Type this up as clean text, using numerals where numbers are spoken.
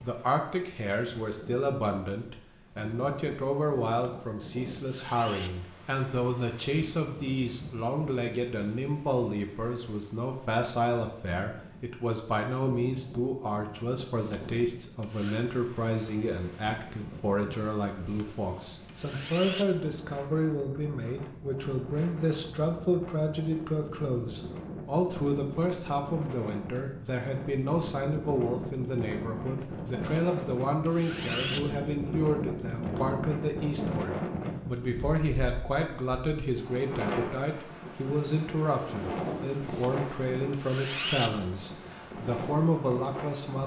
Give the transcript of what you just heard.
The Arctic hares were still abundant, and not yet over wild from ceaseless harrying; and though the chase of these long legged and nimble leapers was no facile affair, it was by no means too arduous for the tastes of an enterprising and active forager like Blue Fox. Some further discovery will be made which will bring this dreadful tragedy to a close. All through the first half of the winter there had been no sign of a wolf in the neighborhood, the trail of the wandering caribou having lured them far to the eastward. But before he had quite glutted his great appetite, he was interrupted, a thin form trailing from its talons, the form of a luckless mother